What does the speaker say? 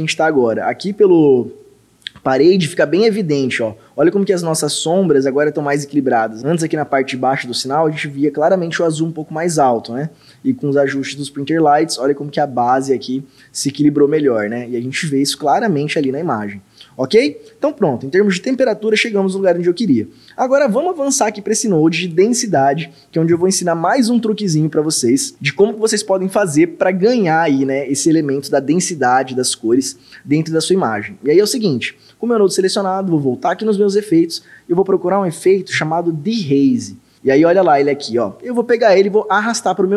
a gente está agora. Aqui pelo parede fica bem evidente, ó. Olha como que as nossas sombras agora estão mais equilibradas. Antes aqui na parte de baixo do sinal a gente via claramente o azul um pouco mais alto, né? E com os ajustes dos printer lights, olha como que a base aqui se equilibrou melhor, né? E a gente vê isso claramente ali na imagem. Ok? Então pronto, em termos de temperatura chegamos no lugar onde eu queria. Agora vamos avançar aqui para esse node de densidade, que é onde eu vou ensinar mais um truquezinho para vocês, de como vocês podem fazer para ganhar aí, né, esse elemento da densidade das cores dentro da sua imagem. E aí é o seguinte, com o meu node selecionado, vou voltar aqui nos meus efeitos, e eu vou procurar um efeito chamado Dehaze. E aí olha lá ele aqui, ó. Eu vou pegar ele e vou arrastar para o meu